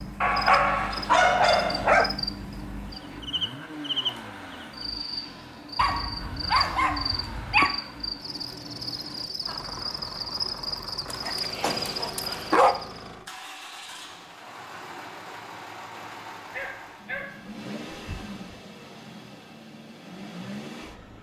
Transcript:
(no speech)